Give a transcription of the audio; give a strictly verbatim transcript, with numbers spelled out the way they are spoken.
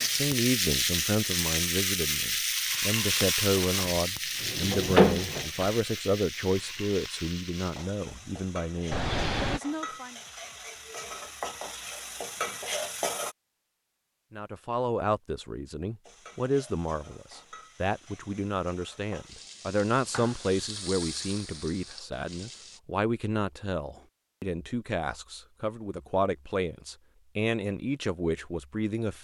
same evening, some friends of mine visited me. M. de Chateau Renaud, M. de Bray, and five or six other choice spirits whom you did not know, even by name. There was no fun. Now, to follow out this reasoning, what is the marvelous? That which we do not understand. Are there not some places where we seem to breathe sadness? Why, we cannot tell. In two casks, covered with aquatic plants, and in each of which was breathing a